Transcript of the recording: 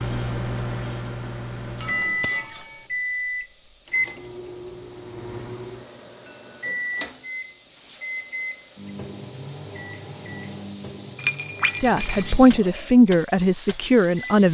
Death had pointed a finger at his secure and uneventful